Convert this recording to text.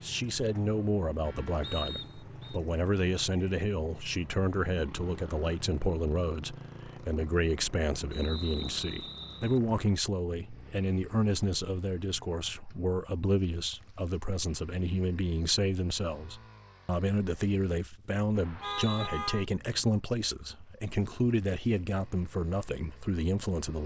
She said no more about the Black Diamond, but whenever they ascended a hill, she turned her head to look at the lights in Portland Roads and the gray expanse of intervening sea. They were walking slowly, and in the earnestness of their discourse were oblivious of the presence of any human being save themselves. Bob entered the theater. They found that John had taken excellent places and concluded that he had got them for nothing through the influence of the